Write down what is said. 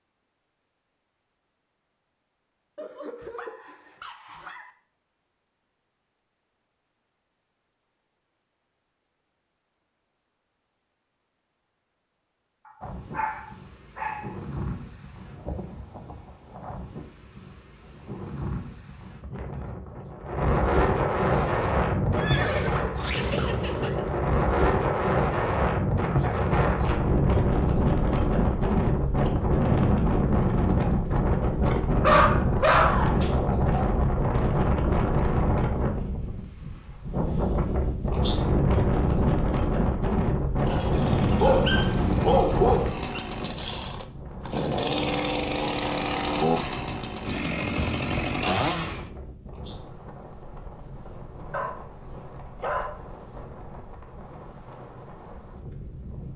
(no speech)